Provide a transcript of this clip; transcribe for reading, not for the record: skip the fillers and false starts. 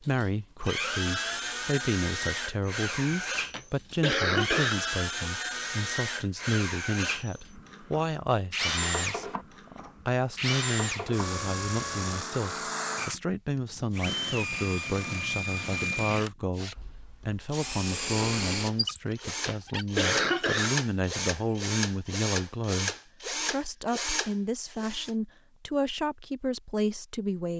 Mary, quoth she, there be no such terrible things, but gentle and pleasant spoken, and soft and smooth as any cat. Why, I, said Myles, I ask no man to do what I will not do myself. A straight beam of sunlight fell through a broken shutter like a bar of gold, and fell upon the floor in a long streak of dazzling light that illuminated the whole room with a yellow glow. Trussed up in this fashion to a shopkeeper's place to be weighed.